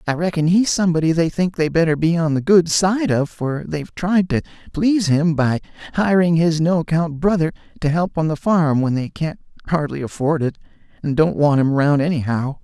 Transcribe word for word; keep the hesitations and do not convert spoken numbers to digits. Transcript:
I reckon he's somebody they think they better be on the good side of, for they've tried to please him by hiring his no-account brother to help on the farm when they can't hardly afford it and don't want him around anyhow.